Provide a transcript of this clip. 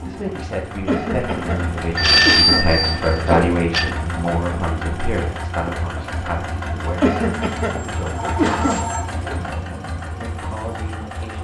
Instead, we respect the information to text for evaluation more upon its appearance than upon its capacity to work.